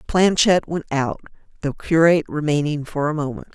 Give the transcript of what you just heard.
Planchette went out, the curate remaining for a moment.